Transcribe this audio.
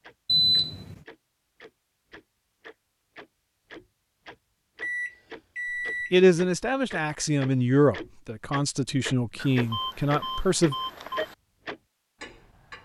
It is an established axiom in Europe that a constitutional king cannot persevere